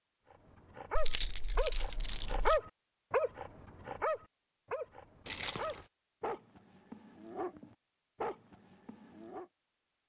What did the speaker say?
(no speech)